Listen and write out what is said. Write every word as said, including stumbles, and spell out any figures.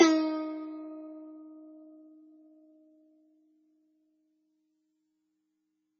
(no speech)